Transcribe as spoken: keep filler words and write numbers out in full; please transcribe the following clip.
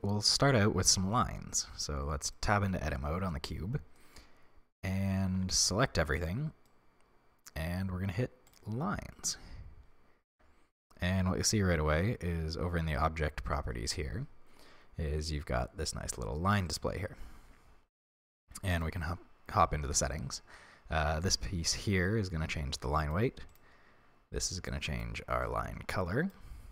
we'll start out with some lines. So let's tab into edit mode on the cube and select everything, and we're going to hit lines. And what you see right away is over in the object properties here is you've got this nice little line display here. And we can hop, hop into the settings. Uh, this piece here is going to change the line weight. This is going to change our line color.